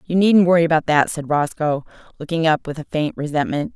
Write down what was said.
"You needn't worry about that," said Roscoe, looking up with a faint resentment.